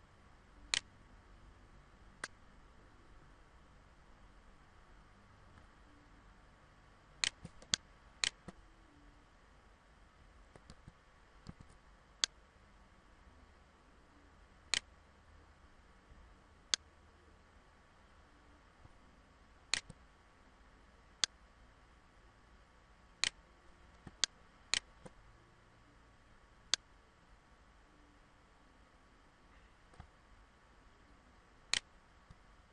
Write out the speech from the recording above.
(no speech)